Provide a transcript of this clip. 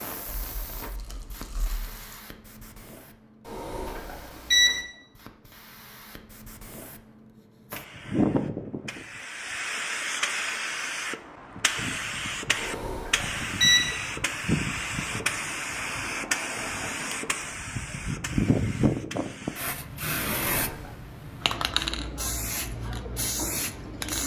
(no speech)